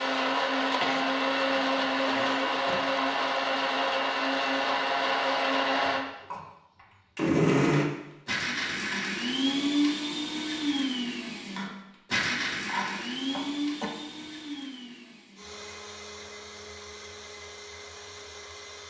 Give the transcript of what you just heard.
(no speech)